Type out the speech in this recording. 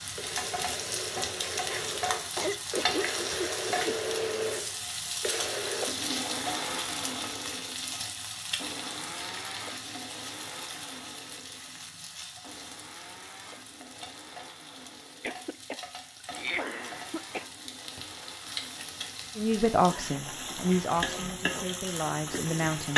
Used with oxen. These oxen were to save their lives in the mountains